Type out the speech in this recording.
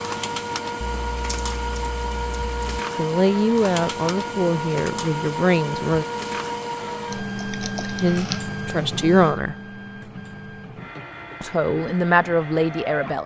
To lay you out on the floor here with your brains running and trust to your honor. In the matter of Lady Arabella.